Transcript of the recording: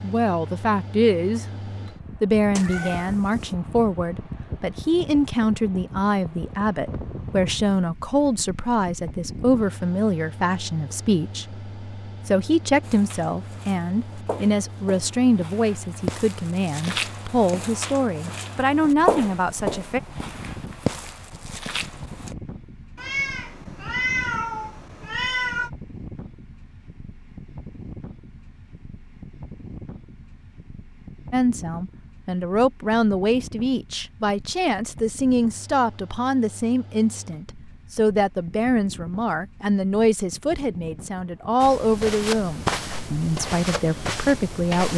Well, the fact is, the Baron began, marching forward, but he encountered the eye of the abbot, where shone a cold surprise at this overfamiliar fashion of speech. So he checked himself and, in as restrained a voice as he could command, told his story. But I know nothing about such a fic. Anselm, and a rope round the waist of each. By chance, the singing stopped upon the same instant, so that the Baron's remark and the noise his foot had made sounded all over the room, in spite of their perfectly outrageous